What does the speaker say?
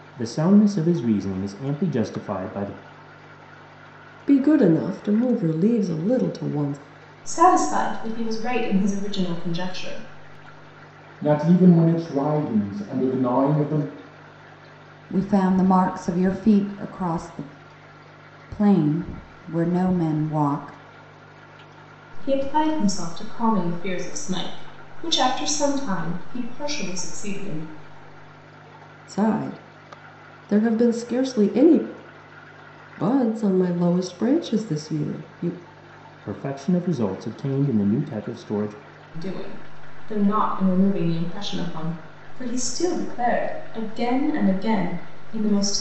The soundness of his reasoning is amply justified by the... Be good enough to move your leaves a little to one. Satisfied that he was right in his original conjecture. Not even when its writhings under the gnawing of the... We found the marks of your feet across the plain where no men walk. He applied himself to calming the fears of Smike, which after some time he partially succeeded in. Sighed. There have been scarcely any buds on my lowest branches this year. Perfection of results obtained in the new type of storage. Doing, though not in removing the impression of them, for he still declared, again and again, in the most